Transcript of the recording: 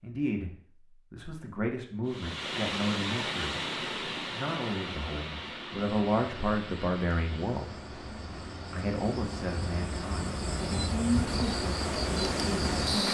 Indeed, this was the greatest movement yet known in history, not only of the whole, but of a large part of the barbarian world. I had almost said of mankind.